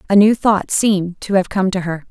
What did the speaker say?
A new thought seemed to have come to her.